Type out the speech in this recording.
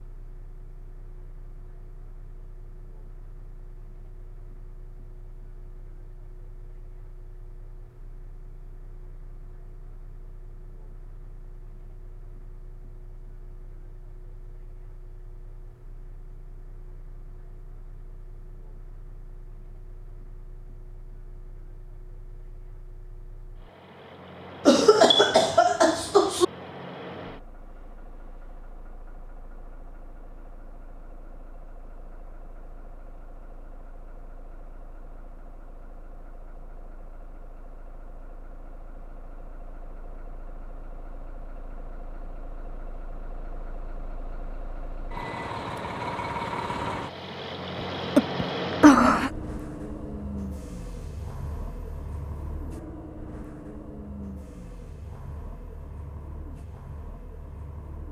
(no speech)